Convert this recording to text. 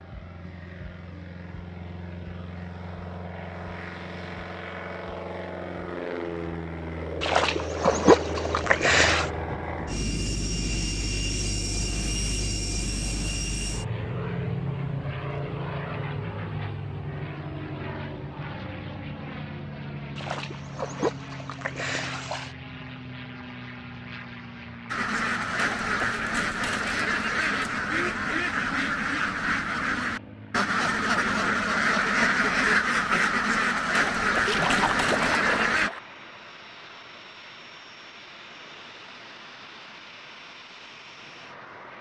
(no speech)